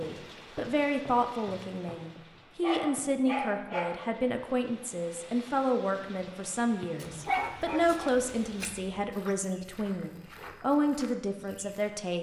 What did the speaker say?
but very thoughtful-looking man. He and Sidney Kirkwood had been acquaintances and fellow workmen for some years, but no close intimacy had arisen between them, owing to the difference of their tastes